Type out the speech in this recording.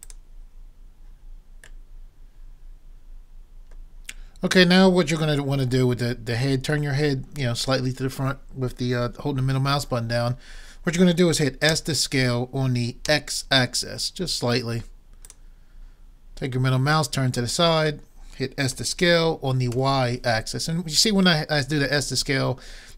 Okay, now what you're going to want to do with the head, turn your head, slightly to the front with the holding the middle mouse button down. What you're going to do is hit S to scale on the X axis, just slightly. Take your middle mouse, turn to the side, hit S to scale on the Y axis. And you see when I do the S to scale,